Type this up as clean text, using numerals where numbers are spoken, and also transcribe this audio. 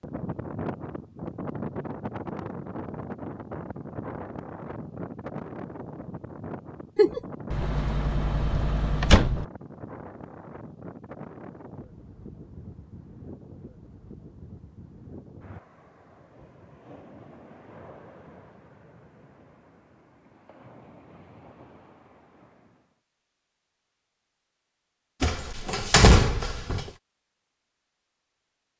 (no speech)